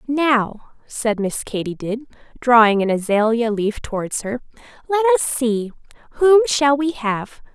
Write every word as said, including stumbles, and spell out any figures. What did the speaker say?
"Now," said Miss Katydid, drawing an azalea leaf towards her, "let us see. Whom shall we have?